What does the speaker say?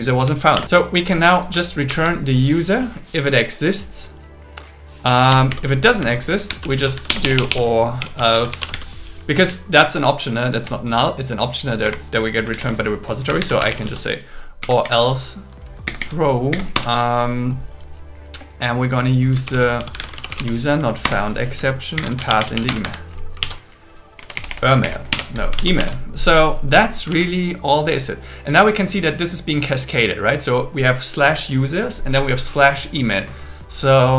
User wasn't found. So we can now just return the user if it exists. If it doesn't exist, we just do or of, because that's an option, that's not null, it's an option that we get returned by the repository. So I can just say or else throw, and we're gonna use the user not found exception and pass in the email. So that's really all there is. And now we can see that this is being cascaded, right? So we have /users and then we have /email. So